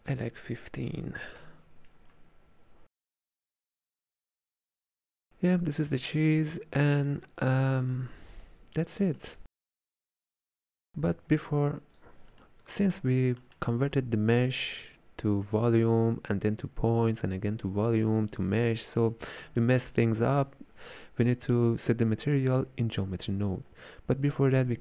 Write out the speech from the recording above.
I like 15. Yeah, this is the cheese, and that's it. But before, since we converted the mesh to volume and then to points and again to volume to mesh, so we messed things up, we need to set the material in geometry node. But before that, we